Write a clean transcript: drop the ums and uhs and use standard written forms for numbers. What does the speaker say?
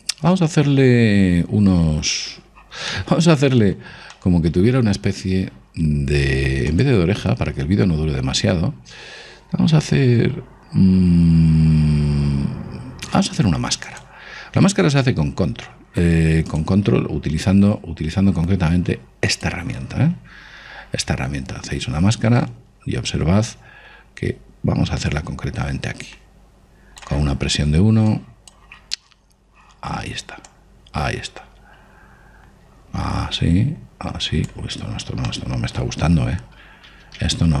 Vamos a hacerle Vamos a hacerle como que tuviera una especie de... En vez de oreja, para que el vídeo no dure demasiado, vamos a hacer... Vamos a hacer una máscara. La máscara se hace con control. Utilizando concretamente esta herramienta. Esta herramienta. Hacéis una máscara y observad que vamos a hacerla concretamente aquí. Con una presión de 1. Ahí está. Ahí está. Así. Así. Esto no me está gustando, Esto no